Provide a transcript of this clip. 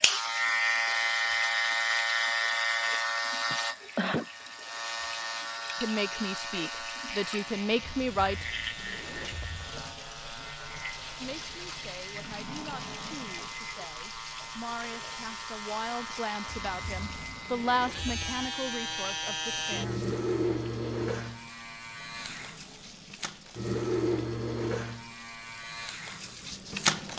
Can make me speak, that you can make me write, make me say what I do not choose to say. Marius cast a wild glance about him, the last mechanical resource of despair.